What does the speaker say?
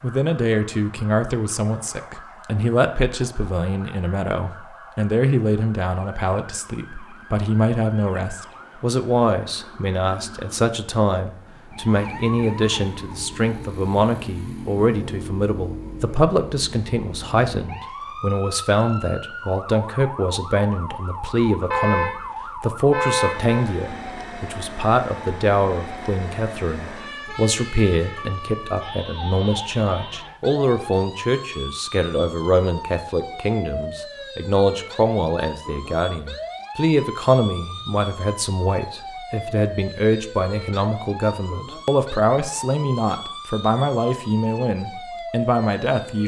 Within a day or two, King Arthur was somewhat sick, and he let pitch his pavilion in a meadow, and there he laid him down on a pallet to sleep, but he might have no rest. Was it wise, men asked, at such a time, to make any addition to the strength of a monarchy already too formidable? The public discontent was heightened when it was found that, while Dunkirk was abandoned on the plea of economy, the fortress of Tangier, which was part of the dower of Queen Catherine, was repaired and kept up at an enormous charge. All the reformed churches scattered over Roman Catholic kingdoms acknowledged Cromwell as their guardian. Plea of economy might have had some weight if it had been urged by an economical government. Full of prowess, slay me not, for by my life ye may win, and by my death ye